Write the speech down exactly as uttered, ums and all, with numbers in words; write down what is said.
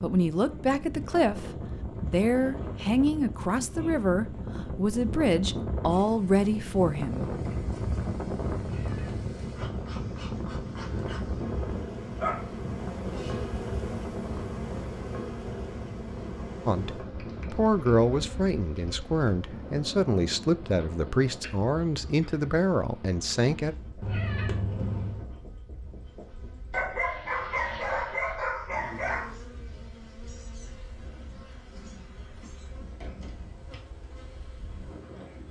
But when he looked back at the cliff, there, hanging across the river, was a bridge all ready for him. The poor girl was frightened and squirmed, and suddenly slipped out of the priest's arms into the barrel and sank at